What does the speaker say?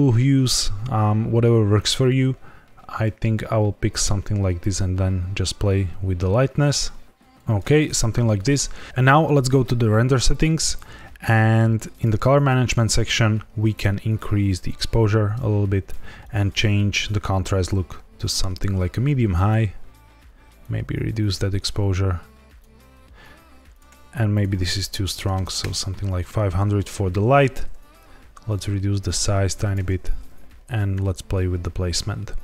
hues, whatever works for you. I think I will pick something like this and then just play with the lightness. Okay, something like this. And now let's go to the render settings, and in the color management section we can increase the exposure a little bit and change the contrast look to something like a medium high. Maybe reduce that exposure, and maybe this is too strong, so something like 500 for the light. Let's reduce the size tiny bit and let's play with the placement.